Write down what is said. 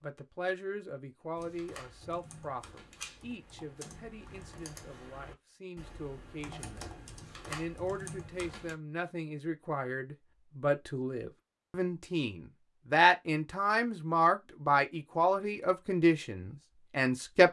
But the pleasures of equality are self-proffered. Each of the petty incidents of life seems to occasion them, and in order to taste them, nothing is required but to live. 17. That in times marked by equality of conditions and skepticism,